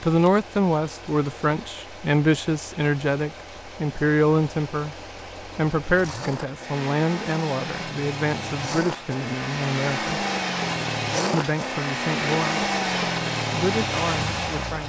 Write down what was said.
To the north and west were the French, ambitious, energetic, imperial in temper, and prepared to contest on land and water the advance of British dominion in America. The banks of the St. Lawrence, the British arms were trying